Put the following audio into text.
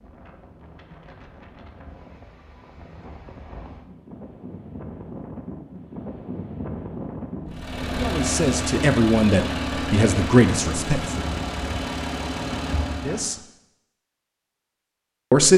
He always says to everyone that he has the greatest respect for them. Yes?